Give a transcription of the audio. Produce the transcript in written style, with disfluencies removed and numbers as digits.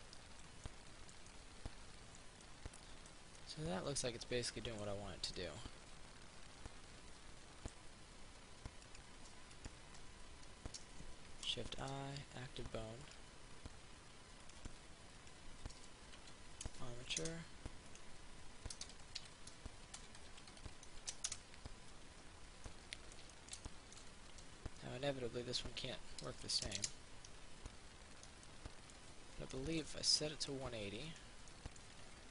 So that looks like it's basically doing what I want it to do. Shift I, active bone, armature, now inevitably this one can't work the same. I believe if I set it to 180,